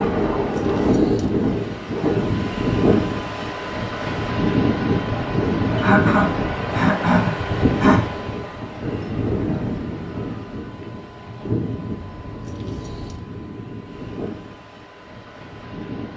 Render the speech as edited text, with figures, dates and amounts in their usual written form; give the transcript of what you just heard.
(no speech)